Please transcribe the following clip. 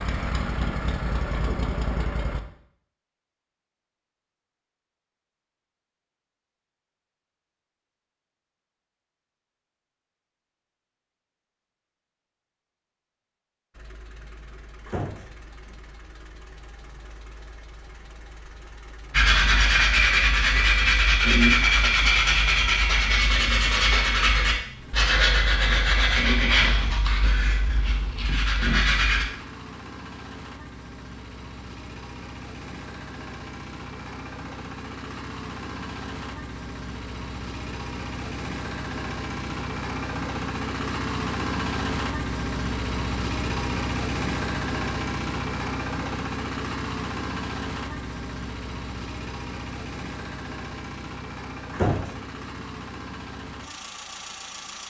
(no speech)